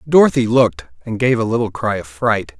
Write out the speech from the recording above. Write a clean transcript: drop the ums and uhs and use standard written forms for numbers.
Dorothy looked and gave a little cry of fright.